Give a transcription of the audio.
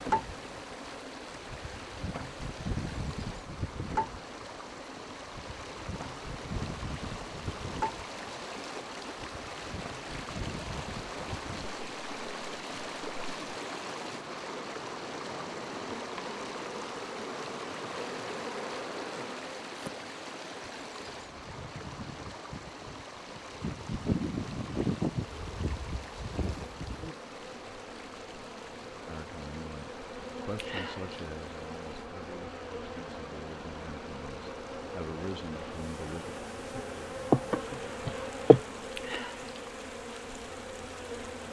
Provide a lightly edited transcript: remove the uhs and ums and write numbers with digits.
Questions such as have arisen for me to look at.